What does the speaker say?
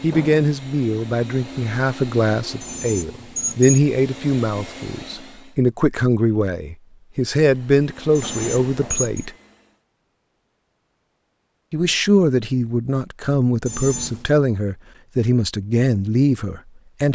He began his meal by drinking half a glass of ale. Then he ate a few mouthfuls in a quick, hungry way, his head bent closely over the plate. He was sure that he would not come with the purpose of telling her that he must again leave her, and